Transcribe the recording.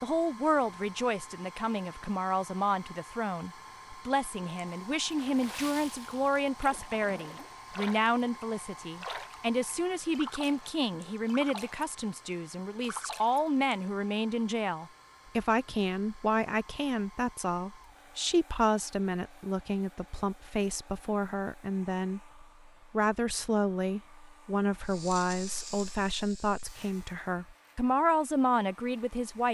The whole world rejoiced in the coming of Kamar al-Zaman to the throne, blessing him and wishing him endurance of glory and prosperity, renown and felicity. And as soon as he became king, he remitted the customs dues and released all men who remained in jail. If I can, why I can, that's all. She paused a minute, looking at the plump face before her, and then, rather slowly, one of her wise, old-fashioned thoughts came to her. Kamar al-Zaman agreed with his wife